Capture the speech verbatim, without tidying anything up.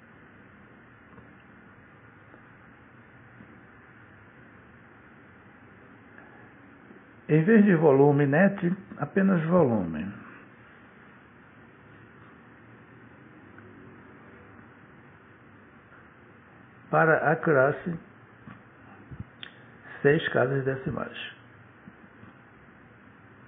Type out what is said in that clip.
Em vez de volume net, apenas volume. Para a classe, seis casas decimais.